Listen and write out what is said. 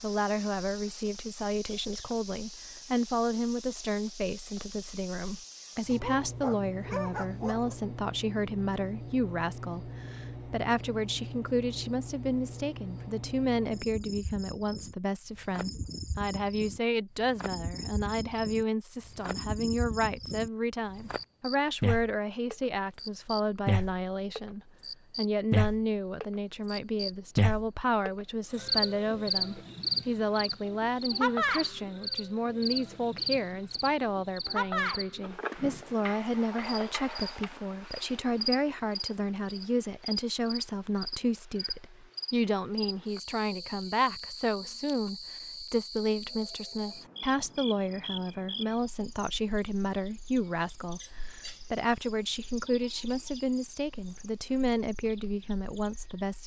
The latter, however, received his salutations coldly, and followed him with a stern face into the sitting room. As he passed the lawyer, however, Millicent thought she heard him mutter, "You rascal!" but afterwards she concluded she must have been mistaken, for the two men appeared to become at once the best of friends. "I'd have you say it does matter, and I'd have you insist on having your rights every time." A rash word or a hasty act was followed by annihilation, and yet none knew what the nature might be of this terrible power which was suspended over them. "He's a likely lad, and he's a Christian, which is more than these folk here, in spite of all their praying and preaching." Miss Flora had never had a checkbook before, but she tried very hard to learn how to use it and to show herself not too stupid. "You don't mean he's trying to come back so soon?" disbelieved Mr. Smith. Past the lawyer, however, Millicent thought she heard him mutter, "You rascal!" but afterwards she concluded she must have been mistaken, for the two men appeared to become at once the best